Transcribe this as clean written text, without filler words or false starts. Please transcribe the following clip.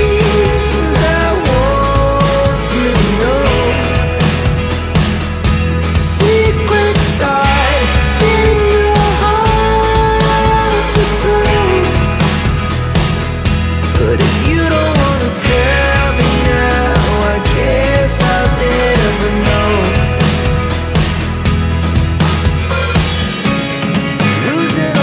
(no speech)